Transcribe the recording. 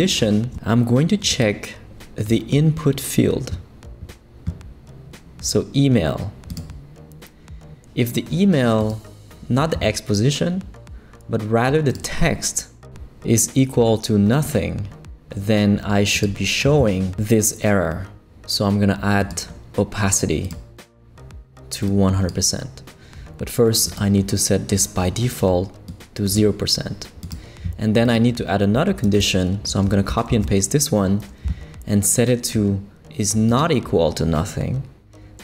In addition, I'm going to check the input field. So email. If the email, not the exposition, but rather the text is equal to nothing, then I should be showing this error. So I'm gonna add opacity to 100%. But first I need to set this by default to 0%. And then I need to add another condition. So I'm gonna copy and paste this one and set it to is not equal to nothing.